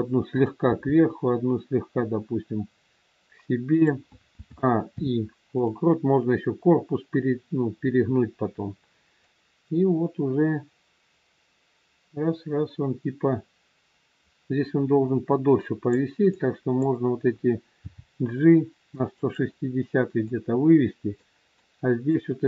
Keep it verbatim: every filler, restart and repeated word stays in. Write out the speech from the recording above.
Одну слегка кверху, одну слегка, допустим, к себе. А, и полукрот можно еще корпус пере, ну, перегнуть потом. И вот уже раз-раз он типа... Здесь он должен подольше повисеть, так что можно вот эти G на сто шестьдесят где-то вывести. А здесь вот